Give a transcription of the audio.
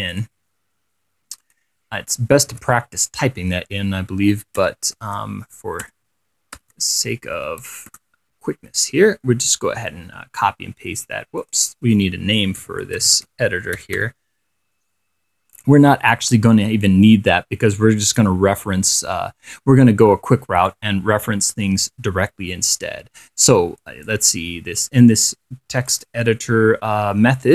in. It's best to practice typing that in, I believe, but for the sake of quickness here, we'll just go ahead and copy and paste that. Whoops, we need a name for this editor here. We're not actually going to even need that because we're just going to reference, we're going to go a quick route and reference things directly instead. So let's see this in this text editor method.